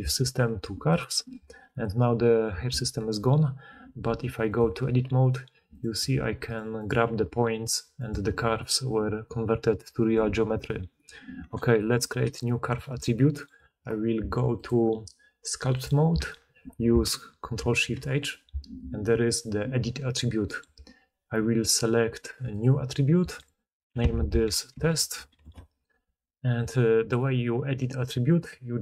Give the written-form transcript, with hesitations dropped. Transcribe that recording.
system to curves, and now the hair system is gone. But if I go to edit mode, you see I can grab the points and the curves were converted to real geometry. Okay, let's create new curve attribute. I will go to sculpt mode, use Ctrl+Shift+H, and there is the edit attribute. I will select a new attribute, name this test, and the way you edit attribute, you